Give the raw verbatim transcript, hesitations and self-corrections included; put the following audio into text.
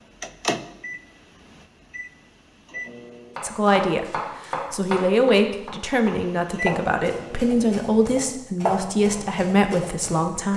It's a cool idea. So he lay awake, determining not to think about it. Opinions are the oldest and mustiest I have met with this long time.